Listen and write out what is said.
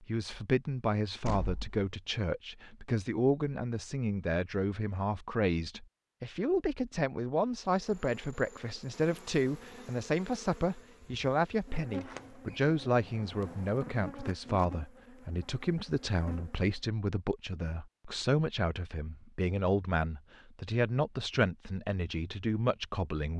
He was forbidden by his father to go to church, because the organ and the singing there drove him half crazed. "If you will be content with 1 slice of bread for breakfast instead of 2, and the same for supper, you shall have your penny." But Joe's likings were of no account with his father, and he took him to the town and placed him with a butcher there. So much out of him, being an old man, that he had not the strength and energy to do much cobbling